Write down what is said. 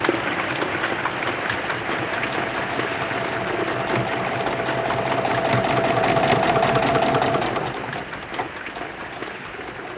(no speech)